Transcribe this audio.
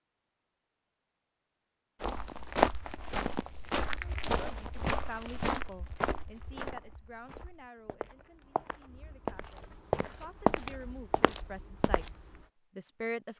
Found Campo, and seeing that its grounds were narrow and inconveniently near the castle, it caused it to be removed from its present site. The spirit of